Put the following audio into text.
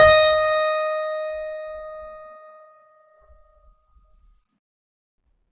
(no speech)